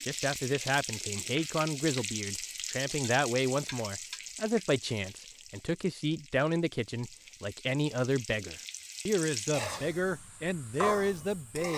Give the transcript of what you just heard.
Just after this happened came Hakon Grizzlebeard, tramping that way once more, as if by chance, and took his seat down in the kitchen like any other beggar. Here is the beggar, and there is the babe.